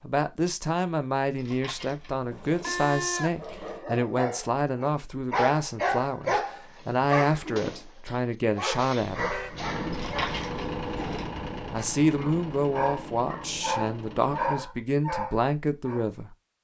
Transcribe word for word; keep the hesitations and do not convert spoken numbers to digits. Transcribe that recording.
About this time I mighty near stepped on a good sized snake, and it went sliding off through the grass and flowers, and I after it, trying to get a shot at it. I see the moon go off watch, and the darkness begin to blanket the river.